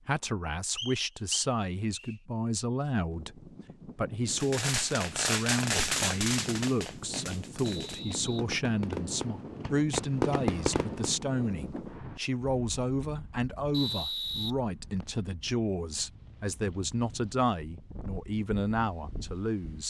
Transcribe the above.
Hatteras wished to say his goodbyes aloud, but he saw himself surrounded by evil looks and thought he saw Shandon smile. Bruised and dazed with the stoning, she rolls over and over, right into the jaws, as there was not a day nor even an hour to lose.